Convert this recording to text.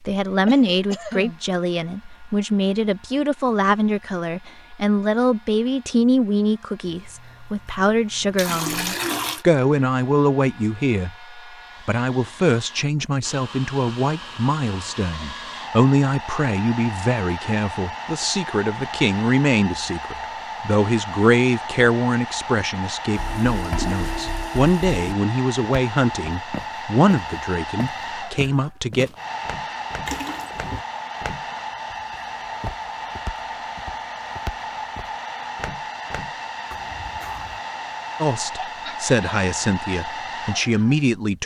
They had lemonade with grape jelly in it, which made it a beautiful lavender color, and little baby teeny weeny cookies with powdered sugar on them. Go and I will await you here. But I will first change myself into a white milestone. Only I pray you be very careful. The secret of the king remained a secret, though his grave, careworn expression escaped no one's notice. One day, when he was away hunting, one of the Draken came up to get... Ost, said Hyacinthia, and she immediately